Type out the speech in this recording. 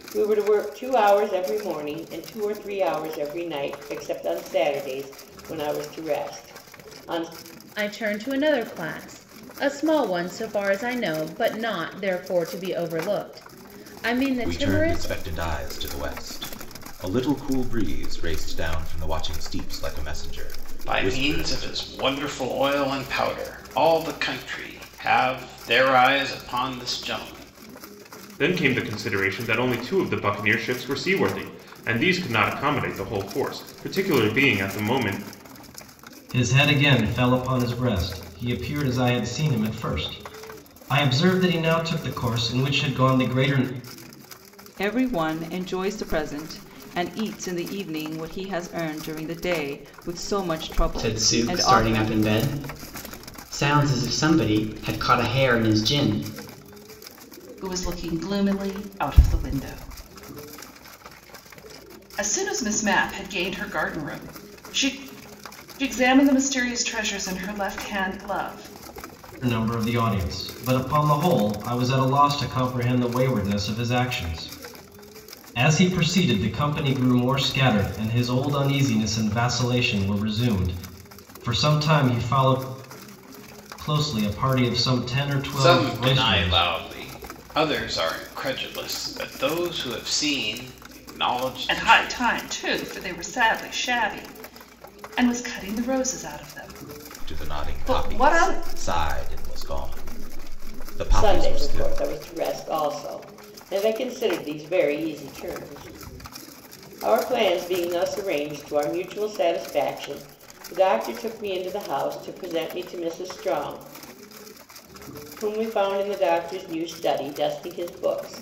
We were to work 2 hours every morning and 2 or 3 hours every night, except on Saturdays when I was to rest. I turned to another class, a small one so far as I know, but not, therefore, to be overlooked. I mean the timorous... We turned expectant eyes to the west. A little cool breeze raced down from the watching steeps like a messenger. By means of his wonderful oil and powder, all the country have their eyes upon this gentleman. Then came the consideration that only 2 of the buccaneer ships were seaworthy, and these could not accommodate the whole force, particularly being at the moment... His head again fell upon his breast. He appeared as I had seen him at first. I observed that he now took the course in which had gone the greater... Everyone enjoys the present, and eats in the evening what he has earned during the day with so much trouble. Said Soup, starting up in bed. Sounds as if somebody had caught a hair in his gin. Who was looking gloomily out of the window. As soon as Miss Mapp had gained her garden room, she examined the mysterious treasures in her left-hand glove. Number of the audience, but upon the whole, I was at a loss to comprehend the waywardness of his actions. As he proceeded, the company grew more scattered, and his old uneasiness and vacillation were resumed. For some time he followed closely a party of some 10 or 12... Some deny loudly. Others are incredulous, but those who have seen acknowledge... At high time, too, for they were sadly shabby, and was cutting the roses out of them. To the nodding poppies, sighed and was gone. The poppies Sundays, of course, I was to rest also, and I considered these very easy terms. Our plans being thus arranged to our mutual satisfaction, the doctor took me into the house to present me to Mrs. Strong, whom we found in the doctor's new study, dusting his books.